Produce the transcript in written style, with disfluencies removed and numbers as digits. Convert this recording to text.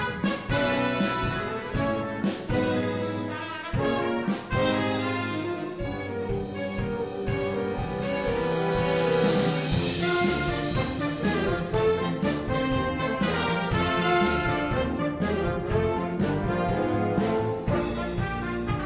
(no speech)